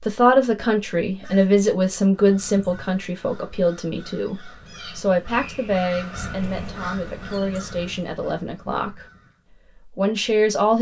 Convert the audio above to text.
The thought of the country and a visit with some good, simple country folk appealed to me too. So I packed the bags and met Tom at Victoria Station at 11 o'clock. One shares all